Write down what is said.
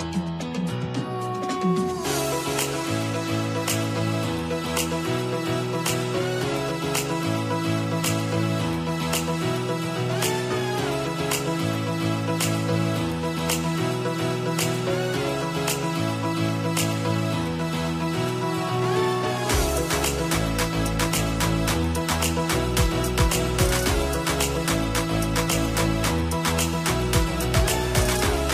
(no speech)